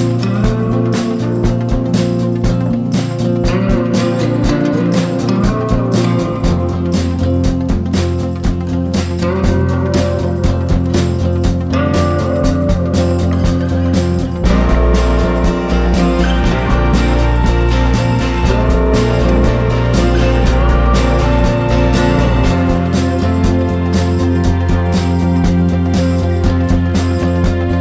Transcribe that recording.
(no speech)